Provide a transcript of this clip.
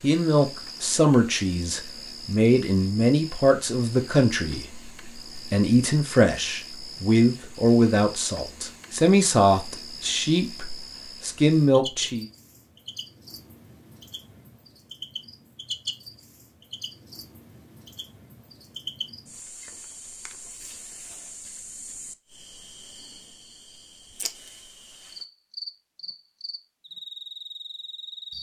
In-milk summer cheese made in many parts of the country and eaten fresh, with or without salt. Semi-soft sheep skim milk cheese.